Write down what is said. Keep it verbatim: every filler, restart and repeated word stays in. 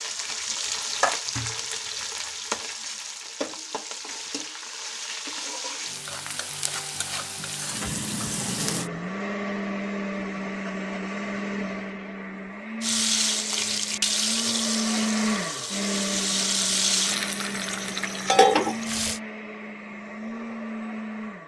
(no speech)